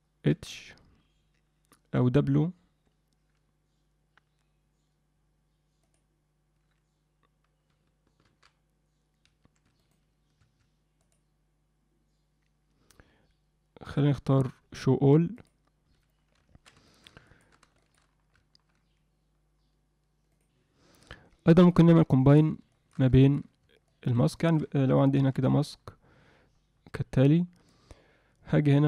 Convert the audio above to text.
اتش او دبليو خلينا نختار show all ايضا ممكن نعمل combine ما بين الماسك. يعني لو عندي هنا كده ماسك كالتالي، هاجي هنا